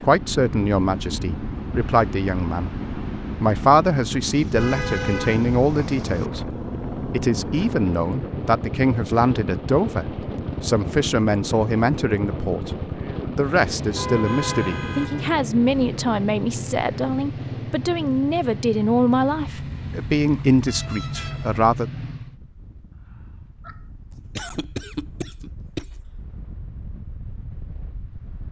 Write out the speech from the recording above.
"Quite certain, Your Majesty," replied the young man. "My father has received a letter containing all the details. It is even known that the king has landed at Dover. Some fishermen saw him entering the port. The rest is still a mystery." Thinking has many a time made me sad, darling, but doing never did in all my life. Being indiscreet, rather...